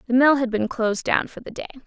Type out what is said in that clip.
The mill had been closed down for the day.